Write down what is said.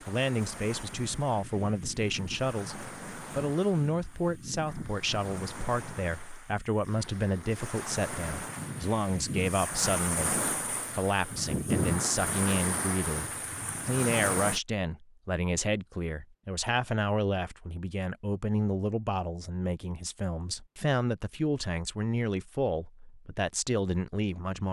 The landing space was too small for one of the station shuttles, but a little Northport-Southport shuttle was parked there after what must have been a difficult set-down. His lungs gave up suddenly, collapsing and then sucking in greedily. Clean air rushed in, letting his head clear. There was half an hour left when he began opening the little bottles and making his films. He found that the fuel tanks were nearly full, but that still didn't leave much more.